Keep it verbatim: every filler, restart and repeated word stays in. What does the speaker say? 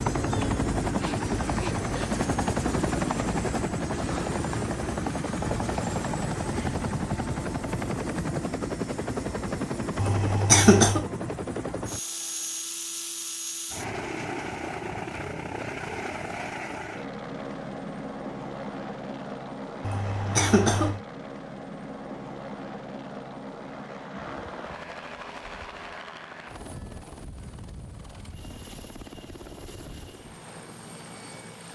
(no speech)